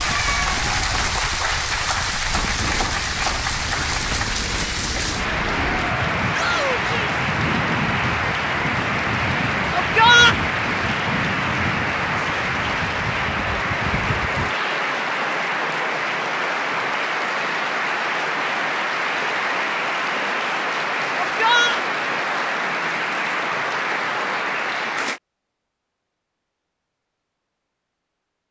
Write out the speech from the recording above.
(no speech)